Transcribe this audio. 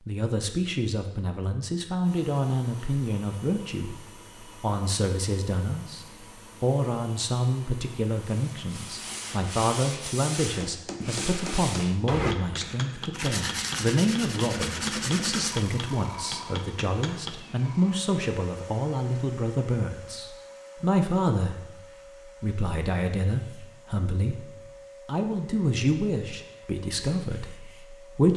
The other species of benevolence is founded on an opinion of virtue, on services done us, or on some particular connections. My father, too ambitious, has put upon me more than my strength could bear. The name of Robin makes us think at once of the jolliest and most sociable of all our little brother birds. My father, replied Iadilla, humbly, I will do as you wish. Be discovered.